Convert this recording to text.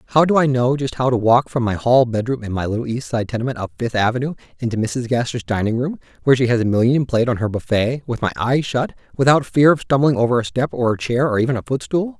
How do I know just how to walk from my hall bedroom in my little east side tenement up 5th Avenue into Mrs. Gaster's dining room, where she has a million plate on her buffet, with my eyes shut, without fear of stumbling over a step or a chair or even a footstool?